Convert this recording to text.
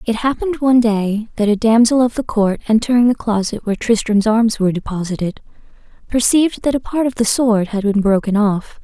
It happened one day that a damsel of the court, entering the closet where Tristram's arms were deposited, perceived that a part of the sword had been broken off,